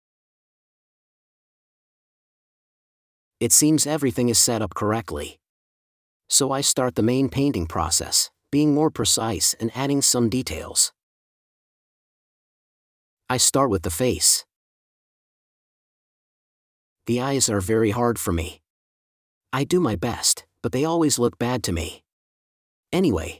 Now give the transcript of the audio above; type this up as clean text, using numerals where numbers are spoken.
It seems everything is set up correctly. So I start the main painting process, being more precise and adding some details. I start with the face. The eyes are very hard for me. I do my best, but they always look bad to me. Anyway,